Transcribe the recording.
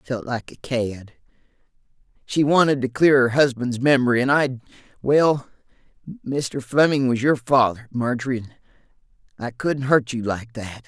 felt like a cad. She wanted to clear her husband's memory, and well, Mr. Fleming was your father, Marjorie, and I couldn't hurt you like that.